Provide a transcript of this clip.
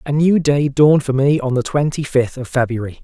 A new day dawned for me on the 25th of February.